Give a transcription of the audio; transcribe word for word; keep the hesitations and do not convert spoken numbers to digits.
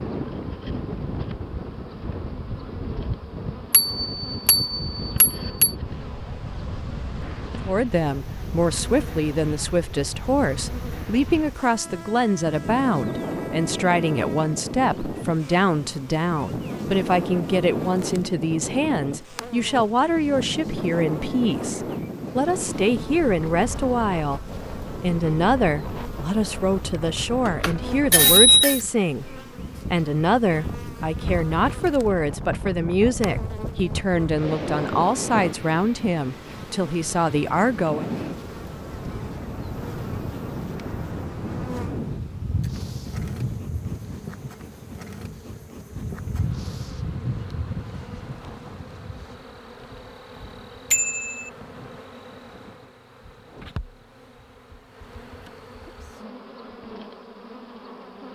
Toward them more swiftly than the swiftest horse, leaping across the glens at a bound, and striding at one step from down to down. But if I can get it once into these hands, you shall water your ship here in peace. Let us stay here and rest a while. And another, let us row to the shore and hear the words they sing. And another, I care not for the words, but for the music. He turned and looked on all sides round him, till he saw the Argo.